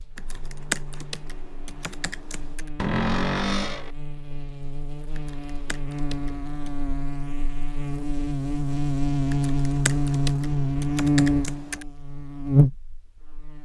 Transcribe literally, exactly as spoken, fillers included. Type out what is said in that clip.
(no speech)